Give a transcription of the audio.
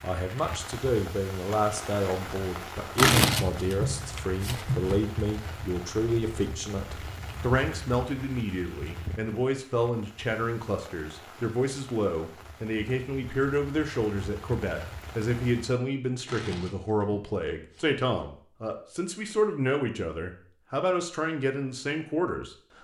I have much to do, being the last day on board, but Evan, my dearest friend, believe me, you're truly affectionate. The ranks melted immediately, and the boys fell into chattering clusters, their voices low, and they occasionally peered over their shoulders at Corbett, as if he had suddenly been stricken with a horrible plague. Say, Tom, since we sort of know each other, how about us try and get in the same quarters?